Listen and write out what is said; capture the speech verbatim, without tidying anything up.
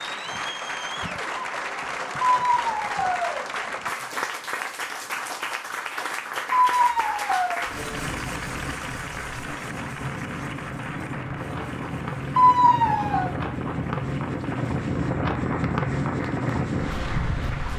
(no speech)